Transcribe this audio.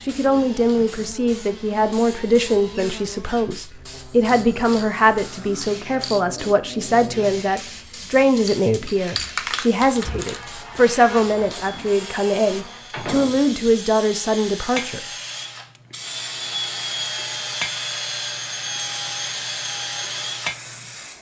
She could only dimly perceive that he had more traditions than she supposed. It had become her habit to be so careful as to what she said to him that, strange as it may appear, she hesitated, for several minutes after he had come in, to allude to his daughter's sudden departure.